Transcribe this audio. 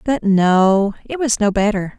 But no, it was no better.